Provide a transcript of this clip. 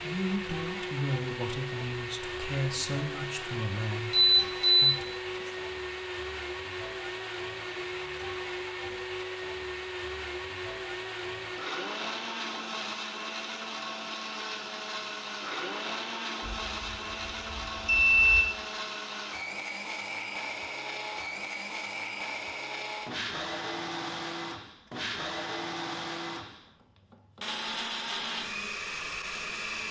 You don't know what it means to care so much for a man.